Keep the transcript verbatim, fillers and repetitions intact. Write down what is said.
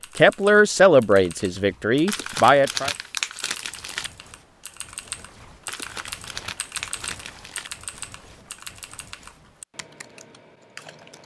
Kepler celebrates his victory by a tri-